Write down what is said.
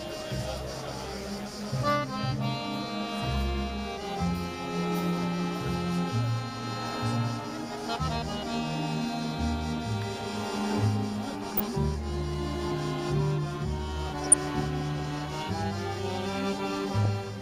(no speech)